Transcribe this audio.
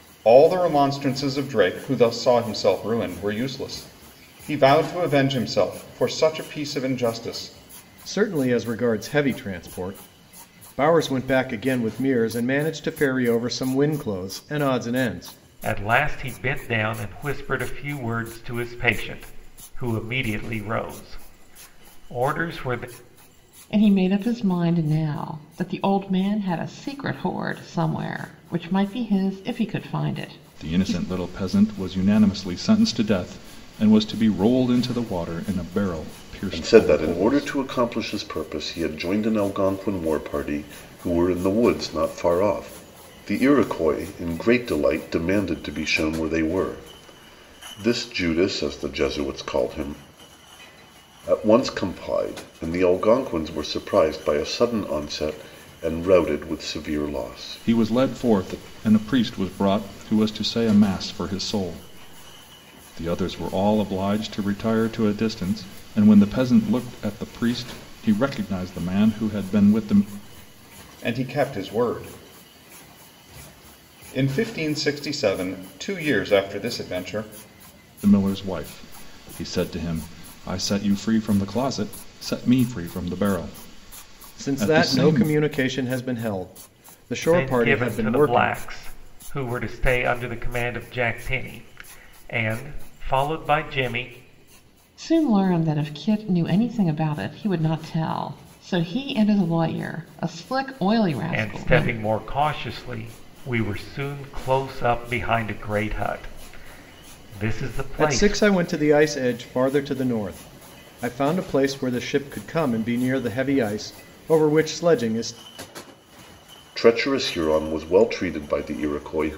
All the remonstrances of Drake, who thus saw himself ruined, were useless. He vowed to avenge himself for such a piece of injustice. Certainly as regards heavy transport. Bowers went back again with Meares and managed to ferry over some wind clothes and odds and ends. At last he bent down and whispered a few words to his patient, who immediately rose. Orders were And he made up his mind now that the old man had a secret hoard somewhere, which might be his if he could find it. The innocent little peasant was unanimously sentenced to death and was to be rolled into the water in a barrel pierced. And said that in order to accomplish his purpose he had joined an Algonquin war party who were in the woods not far off. The Iroquois, in great delight, demanded to be shown where they were. This Judas, as the Jesuits called him, at once complied, and the Algonquins were surprised by a sudden onset and routed with severe loss. He was led forth, and a priest was brought who was to say a mass for his soul. The others were all obliged to retire to a distance, and when the peasant looked at the priest, he recognized the man who had been with them. And he kept his word. In 1567, 2 years after this adventure, the miller's wife, he said to him, "I set you free from the closet, set me free from the barrel." Since that, no communication has been held. The shore party had been working. The blacks, who were to stay under the command of Jack Penny, and, followed by Jimmy, soon learned that if Kit knew anything about it, he would not tell. So he and his lawyer, a slick, oily rascal, and stepping more cautiously, we were soon close up behind a great hut. This is the place. At 6 I went to the ice edge farther to the north. I found a place where the ship could come and be near the heavy ice, over which sledging is. Treacherous Huron was well treated by the Iroquois,